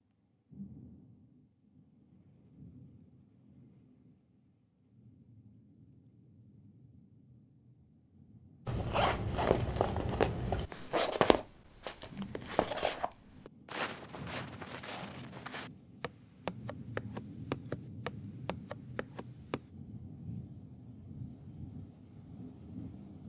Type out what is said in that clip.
(no speech)